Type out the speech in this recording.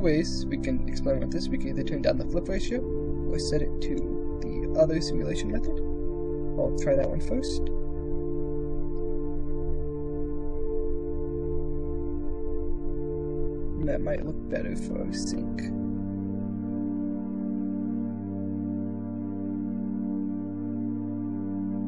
ways we can experiment with this. We can either turn down the flip ratio or set it to the other simulation method. I'll try that one first. And that might look better for sync.